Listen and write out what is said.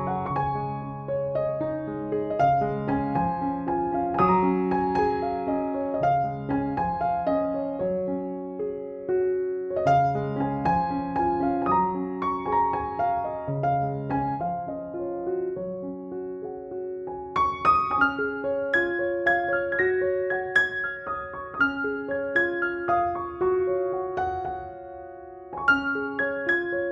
(no speech)